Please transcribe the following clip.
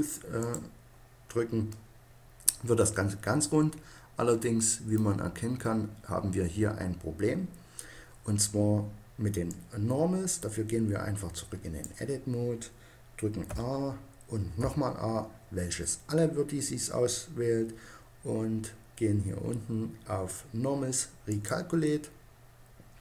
drücken, wird das Ganze ganz rund. Allerdings, wie man erkennen kann, haben wir hier ein Problem. Und zwar mit den Normals. Dafür gehen wir einfach zurück in den Edit Mode, drücken A und nochmal A, welches alle Vertices auswählt, und gehen hier unten auf Normals Recalculate